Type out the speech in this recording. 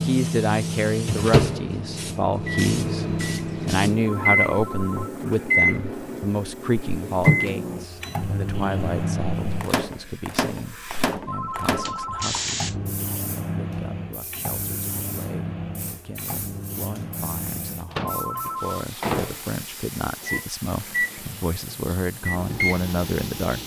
Keys did I carry, the rustiest of all keys, and I knew how to open with them the most creaking of all gates. In the twilight, saddled horses could be seen, and Cossacks and huskies looked up rough shelters of clay, kindling glowing fires in a hollow of the forest where the French could not see the smoke. Voices were heard calling to one another in the dark.